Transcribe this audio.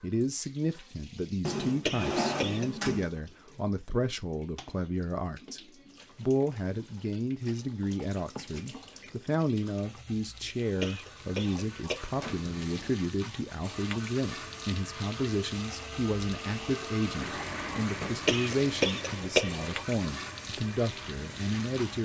It is significant that these two types stand together on the threshold of clavier art. Bull had gained his degree at Oxford, the founding of whose chair of music is popularly attributed to Alfred the Great. In his compositions he was an active agent in the crystallization of the sonata form, a conductor and an editor